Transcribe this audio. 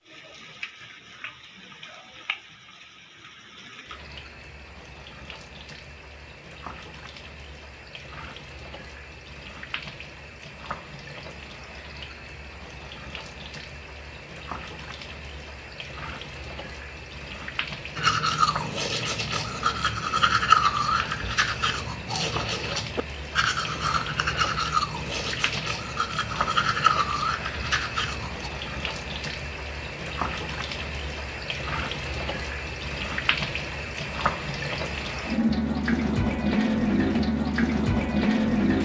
(no speech)